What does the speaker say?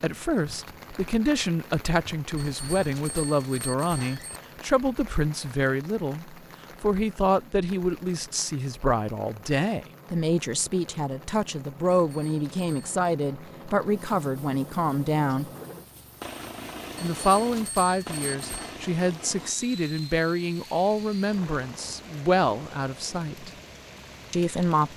At first, the condition attaching to his wedding with the lovely Dorani troubled the prince very little, for he thought that he would at least see his bride all day. The major's speech had a touch of the brogue when he became excited, but recovered when he calmed down. In the following 5 years, she had succeeded in burying all remembrance well out of sight. Chief and Mop